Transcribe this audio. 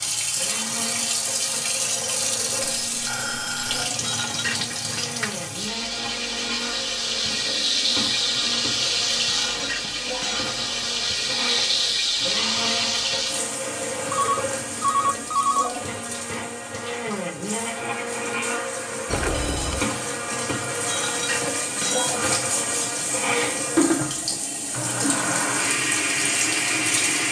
(no speech)